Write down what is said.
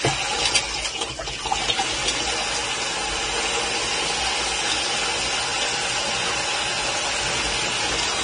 (no speech)